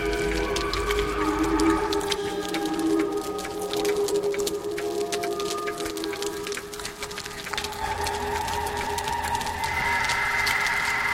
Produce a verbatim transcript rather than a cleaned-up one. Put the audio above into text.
(no speech)